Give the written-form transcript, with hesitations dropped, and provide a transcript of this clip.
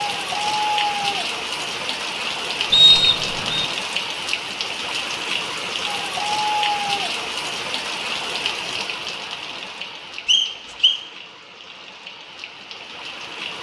(no speech)